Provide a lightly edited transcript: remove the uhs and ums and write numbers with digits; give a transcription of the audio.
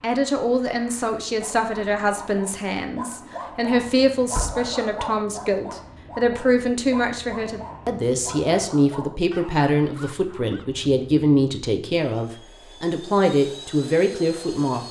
added to all the insults she had suffered at her husband's hands, and her fearful suspicion of Tom's guilt. It had proven too much for her to... At this, he asked me for the paper pattern of the footprint which he had given me to take care of, and applied it to a very clear footmark